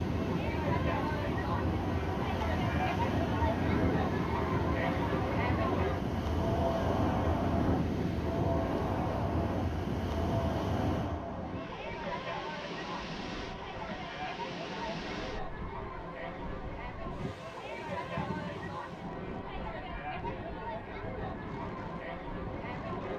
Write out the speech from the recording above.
(no speech)